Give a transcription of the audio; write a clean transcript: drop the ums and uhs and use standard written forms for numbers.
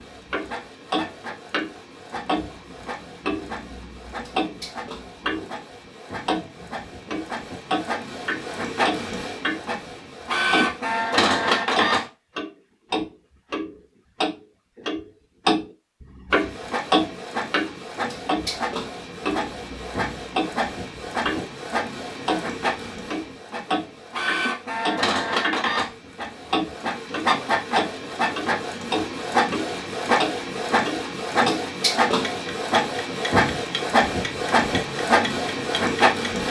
(no speech)